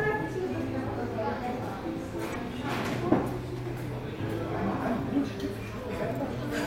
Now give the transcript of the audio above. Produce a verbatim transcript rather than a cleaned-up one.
(no speech)